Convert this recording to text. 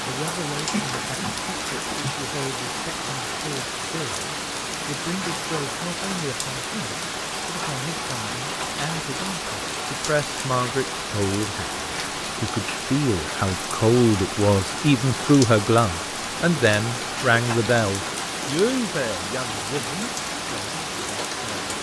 The revelation that the secret which we hold respecting the Spirit still would bring disgrace not only upon him, but upon his family and his uncle. He pressed Margaret's cold hand. He could feel how cold it was, even through her glove, and then rang the bell. "You there, young woman,"